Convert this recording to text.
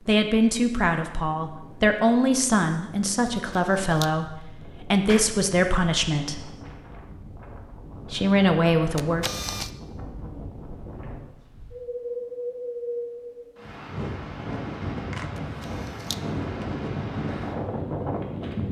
They had been too proud of Paul, their only son and such a clever fellow, and this was their punishment. She ran away with a word.